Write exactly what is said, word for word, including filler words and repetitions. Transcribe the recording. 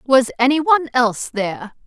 Was anyone else there?